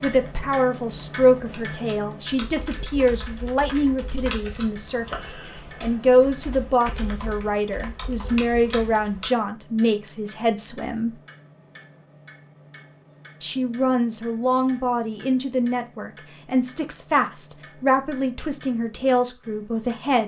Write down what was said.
With a powerful stroke of her tail, she disappears with lightning rapidity from the surface and goes to the bottom with her rider, whose merry-go-round jaunt makes his head swim. She runs her long body into the network and sticks fast, rapidly twisting her tail screw both ahead